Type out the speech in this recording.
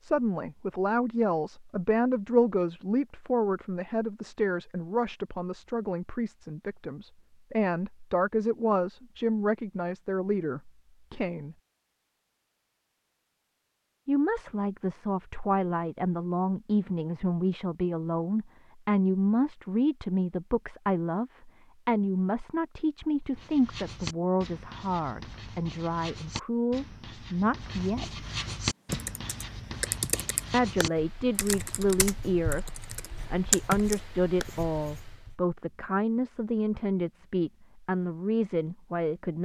Suddenly, with loud yells, a band of Drilgoes leaped forward from the head of the stairs and rushed upon the struggling priests and victims. And, dark as it was, Jim recognized their leader, Cain. You must like the soft twilight and the long evenings when we shall be alone, and you must read to me the books I love, and you must not teach me to think that the world is hard and dry and cruel. Not yet. Adulate did reach Lily's ears, and she understood it all, both the kindness of the intended speech and the reason why it could